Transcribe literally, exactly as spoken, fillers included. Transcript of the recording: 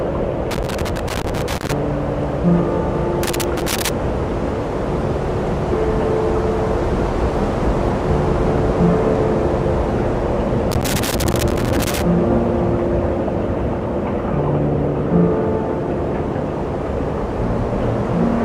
(no speech)